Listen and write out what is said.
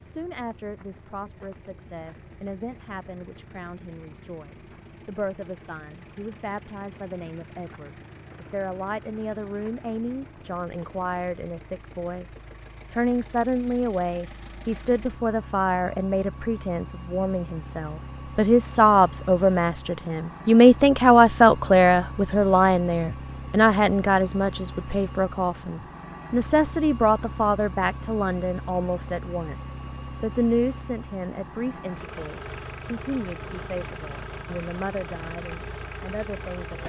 Soon after this prosperous success, an event happened which crowned Henry's joy: the birth of a son, who was baptized by the name of Edward. "Is there a light in the other room, Amy?" John inquired in a thick voice. Turning suddenly away, he stood before the fire and made a pretence of warming himself, but his sobs overmastered him. "You may think how I felt, Clara, with her lying there, and I hadn't got as much as would pay for a coffin." Necessity brought the father back to London almost at once, but the news sent him at brief intervals continued to be favourable. When the mother died, and other things of